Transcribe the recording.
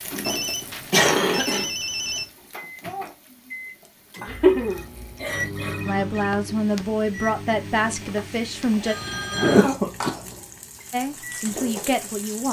My blouse when the boy brought that basket of fish from just... Okay, until you get what you want.